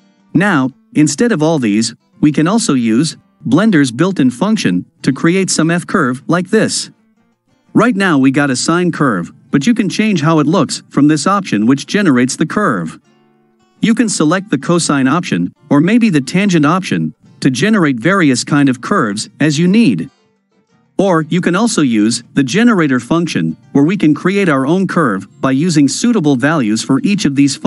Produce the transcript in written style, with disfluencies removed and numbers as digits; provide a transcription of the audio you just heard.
Now, instead of all these, we can also use Blender's built-in function to create some F-curve like this. Right now we got a sine curve, but you can change how it looks from this option which generates the curve. You can select the cosine option, or maybe the tangent option, to generate various kind of curves as you need. Or you can also use the generator function, where we can create our own curve by using suitable values for each of these functions.